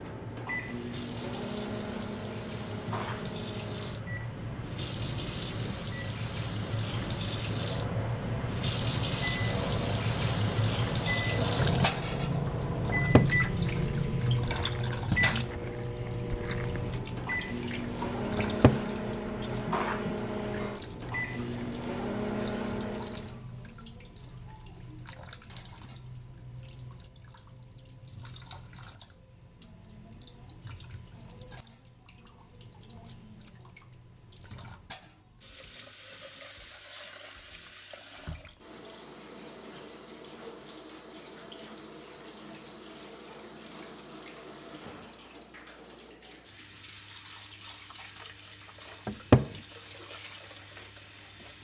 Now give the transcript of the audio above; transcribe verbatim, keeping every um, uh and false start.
(no speech)